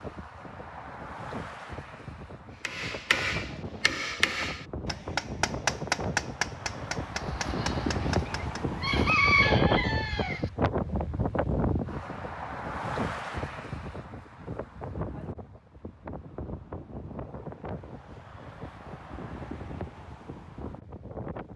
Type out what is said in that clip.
(no speech)